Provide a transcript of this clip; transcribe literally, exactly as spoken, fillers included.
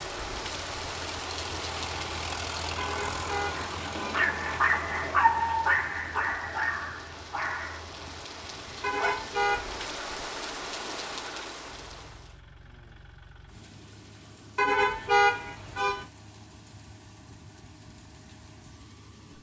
(no speech)